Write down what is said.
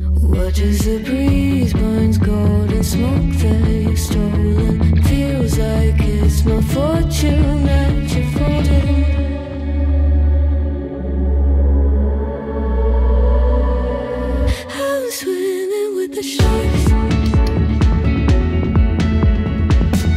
Watch as the breeze burns golden smoke that you've stolen. Feels like it's my fortune that you're folding. I'm swimming with the sharks.